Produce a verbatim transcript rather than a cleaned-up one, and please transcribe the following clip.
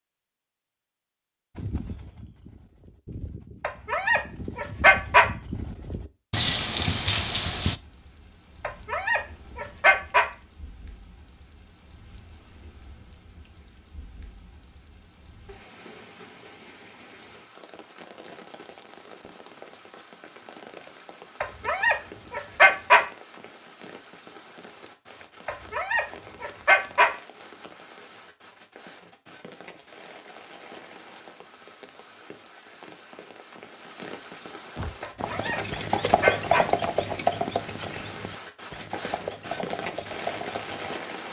(no speech)